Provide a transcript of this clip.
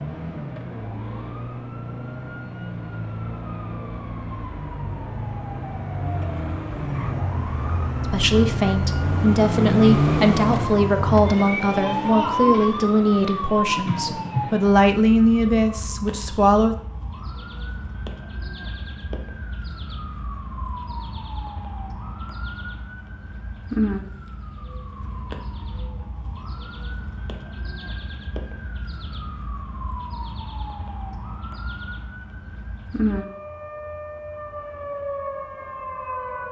especially faint, indefinitely, and doubtfully recalled among other, more clearly delineated portions. But lightly in the abyss which swallowed